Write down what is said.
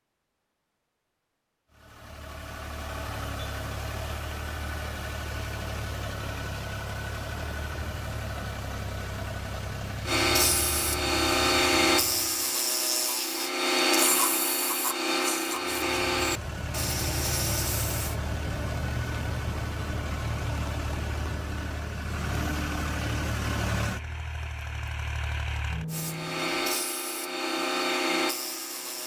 (no speech)